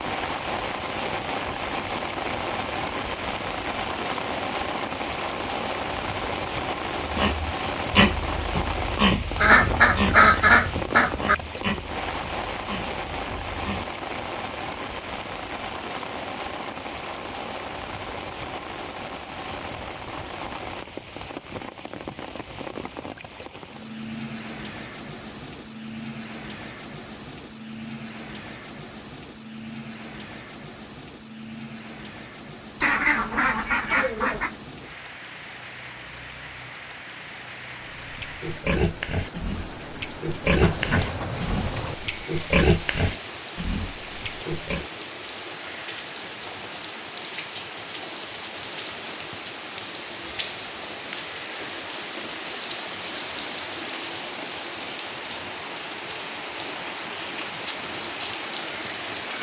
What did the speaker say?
(no speech)